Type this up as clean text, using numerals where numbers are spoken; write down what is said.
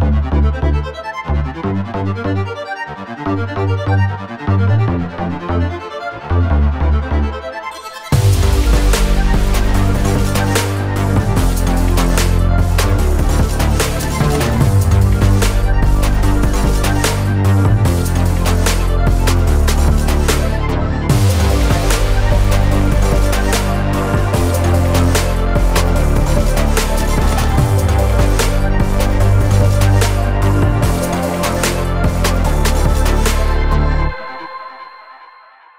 (no speech)